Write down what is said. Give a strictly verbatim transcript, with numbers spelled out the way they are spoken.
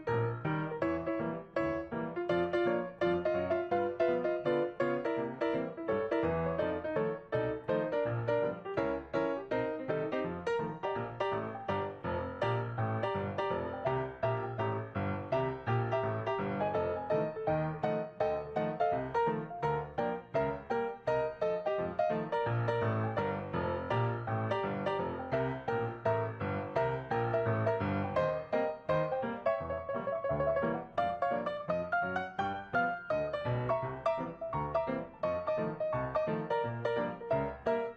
(no speech)